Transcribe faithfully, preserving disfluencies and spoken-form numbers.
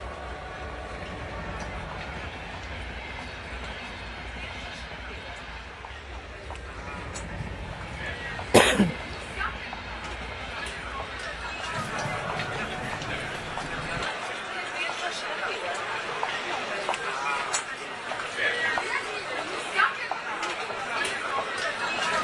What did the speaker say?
(no speech)